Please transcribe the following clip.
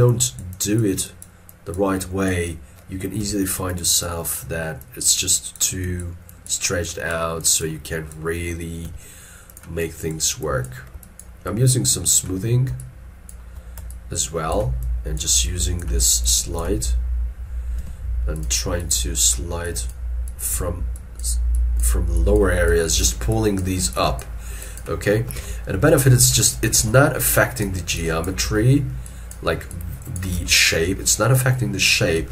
don't do it the right way, you can easily find yourself that it's just too stretched out, so you can't really make things work. I'm using some smoothing as well, and just using this slide and trying to slide from lower areas, just pulling these up. Okay, and the benefit is just it's not affecting the geometry, like the shape. It's not affecting the shape,